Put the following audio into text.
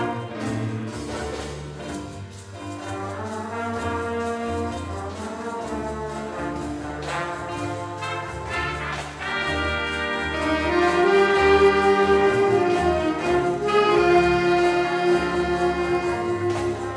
(no speech)